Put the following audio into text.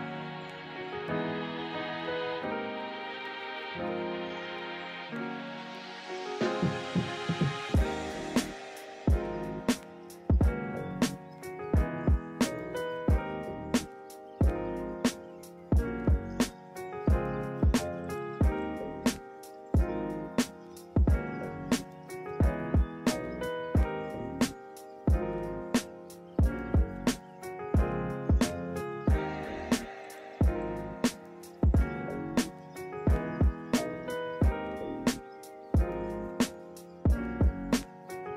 (no speech)